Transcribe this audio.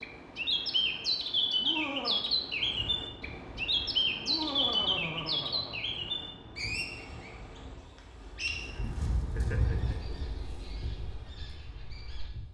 (no speech)